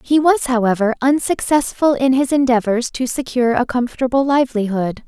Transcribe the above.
He was, however, unsuccessful in his endeavors to secure a comfortable livelihood.